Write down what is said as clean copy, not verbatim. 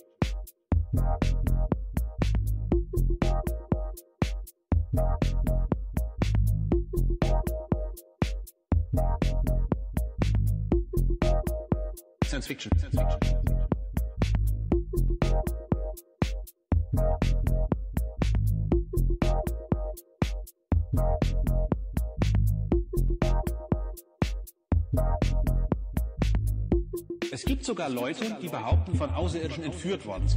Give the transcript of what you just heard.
Science fiction. Es gibt sogar Leute, die behaupten, von Außerirdischen entführt worden zu sein.